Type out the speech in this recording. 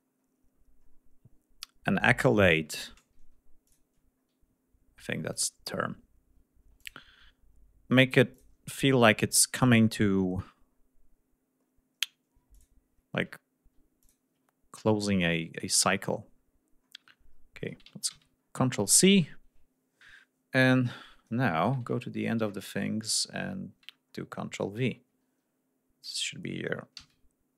An accolade. I think that's the term. Make it feel like it's coming to, like, closing a cycle. Okay, let's Control C. And now go to the end of the things and do Control V. This should be your